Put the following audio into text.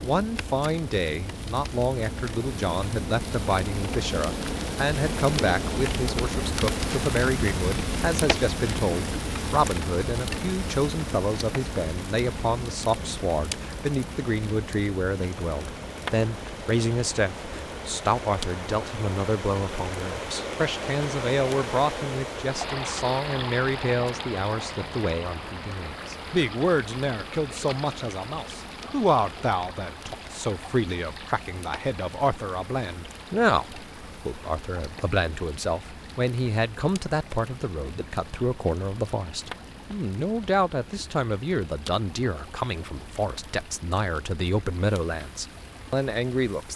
One fine day, not long after Little John had left abiding with the sheriff, and had come back with his worship's cook to the merry greenwood, as has just been told, Robin Hood and a few chosen fellows of his band lay upon the soft sward beneath the greenwood tree where they dwelled. Then, raising his staff, stout Arthur dealt him another blow upon the ribs. Fresh cans of ale were brought, and with jest and song and merry tales the hours slipped away on fleeting wings. Big words ne'er killed so much as a mouse. Who art thou that talkst so freely of cracking the head of Arthur à Bland? Now, quoth Arthur à Bland to himself, when he had come to that part of the road that cut through a corner of the forest. No doubt at this time of year the dun deer are coming from the forest depths nigher to the open meadowlands. And angry looks